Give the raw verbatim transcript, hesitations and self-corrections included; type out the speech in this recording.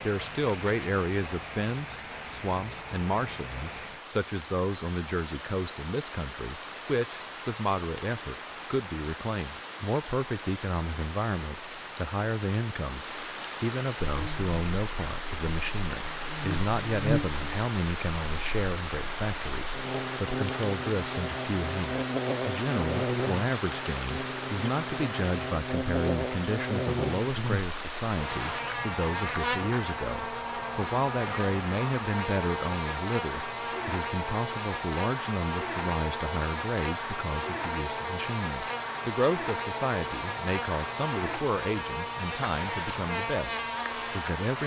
There are still great areas of fens, swamps, and marshlands, such as those on the Jersey coast in this country, which, with moderate effort, could be reclaimed. More perfect economic environment, the higher the incomes, even of those who own no part of the machinery. It is not yet evident how many can own a share in great factories, but control drifts into few hands. A general, or average gain, is not to be judged by comparing the conditions of the lowest grade of society with those of fifty years ago, for while that grade may have been bettered only a little, it has been possible for large numbers to rise to higher grades because of the use of machinery. The growth of society may cause some of the poorer agents in time to become the best, is that every